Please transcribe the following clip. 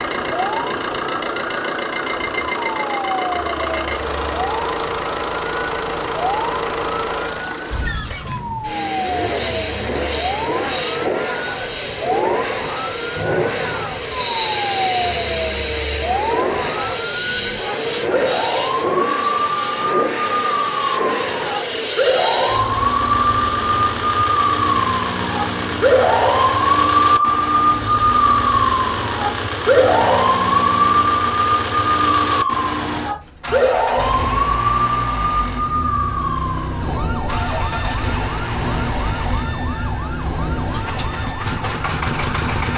(no speech)